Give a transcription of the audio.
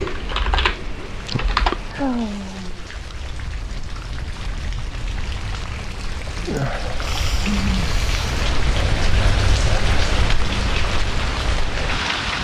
(no speech)